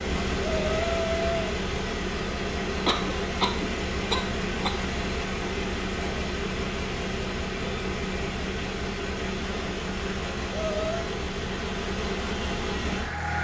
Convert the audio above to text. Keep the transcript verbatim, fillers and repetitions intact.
(no speech)